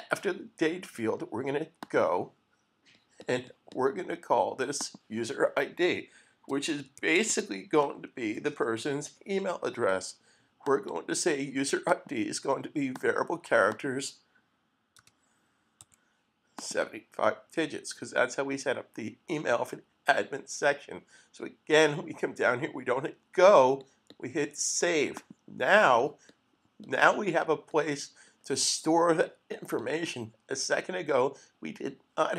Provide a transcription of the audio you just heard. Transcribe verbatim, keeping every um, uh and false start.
After the date field, we're going to go and we're going to call this user I D, which is basically going to be the person's email address. We're going to say user I D is going to be variable characters, seventy-five digits, because that's how we set up the email for the admin section. So again, we come down here, we don't hit go, we hit save. Now, now we have a place to store the information. A second ago, we did not